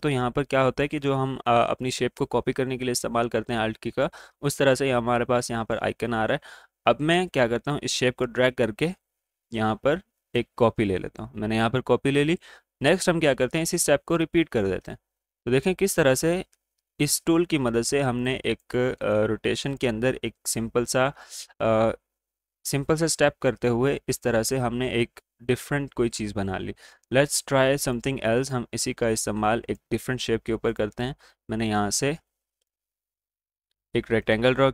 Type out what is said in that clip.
तो यहाँ पर क्या होता है कि जो हम अपनी शेप को कॉपी करने के लिए इस्तेमाल करते हैं Alt की का, उस तरह से हमारे पास यहाँ पर आइकन आ रहा है। अब मैं क्या करता हूँ, इस शेप को ड्रैग करके यहाँ पर एक कॉपी ले लेता हूँ। मैंने यहाँ पर कॉपी ले ली। नेक्स्ट हम क्या करते हैं, इसी स्टेप को रिपीट कर देते हैं। तो देखें किस तरह से इस टूल की मदद से हमने एक रोटेशन के अंदर एक सिंपल सा स्टेप करते हुए इस तरह से हमने एक डिफरेंट कोई चीज़ बना ली। Let's try something else. हम इसी का इस्तेमाल एक डिफरेंट शेप के ऊपर करते हैं। मैंने यहाँ से एक रेक्टेंगल ड्रॉ